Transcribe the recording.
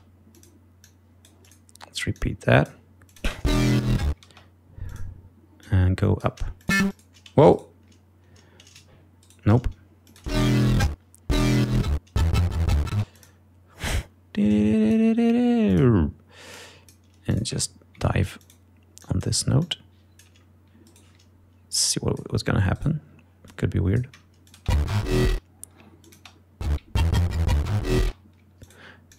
Let's repeat that. And go up. Whoa. Nope. And just dive on this note. Let's see what's gonna happen. Could be weird.